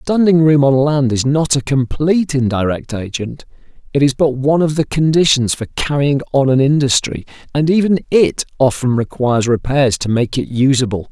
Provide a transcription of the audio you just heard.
Standing room on land is not a complete indirect agent. It is but one of the conditions for carrying on an industry, and even it often requires repairs to make it usable.